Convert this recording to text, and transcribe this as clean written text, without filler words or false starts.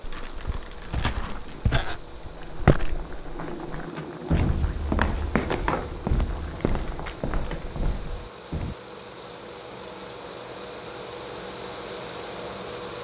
(no speech)